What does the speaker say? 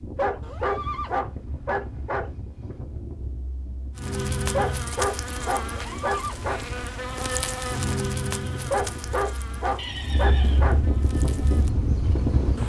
(no speech)